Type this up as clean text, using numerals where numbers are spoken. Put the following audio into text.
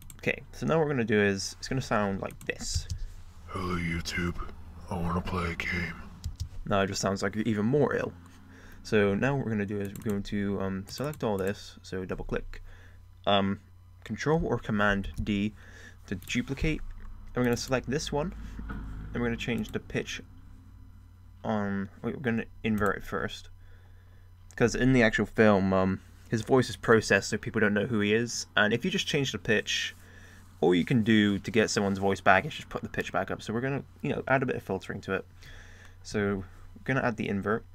Okay, so now what we're going to do is, it's going to sound like this. Hello YouTube, I want to play a game. Now it just sounds like even more ill. So now what we're going to do is we're going to select all this, so double click. Control or Command D to duplicate. And we're going to select this one, and we're going to change the pitch on, we're going to invert it first. Because in the actual film, his voice is processed so people don't know who he is, and if you just change the pitch, all you can do to get someone's voice back is just put the pitch back up. So we're going to, add a bit of filtering to it. So we're going to add the invert.